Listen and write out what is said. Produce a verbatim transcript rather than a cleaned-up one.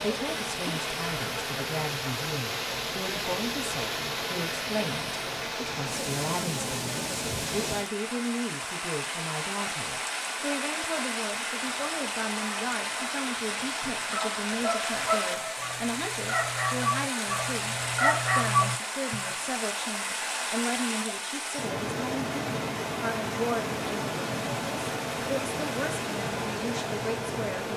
They told the strange tidings to the Grand Vizier, who informed the Sultan, who explained, "It must be Aladdin's diamonds, which I gave him leave to build for my daughter." They then told the ward that before he had gone many yards, he fell into a deep pit which had been made to trap bears, and the hunters, who were hiding in a tree, leapt down and secured him with several chains, and led him into the chief city of his hiding people, while his ward was angry with him. But it was still worse for them when they reached the great square